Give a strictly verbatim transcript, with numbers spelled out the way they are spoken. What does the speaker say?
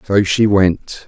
So she went.